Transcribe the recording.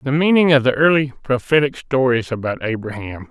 The meaning of the early prophetic stories about Abraham